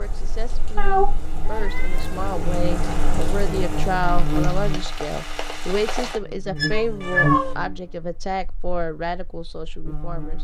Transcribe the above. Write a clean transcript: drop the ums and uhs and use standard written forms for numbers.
Successfully first in a small way, but worthy of trial on a larger scale. The weight system is a favorable object of attack for radical social reformers.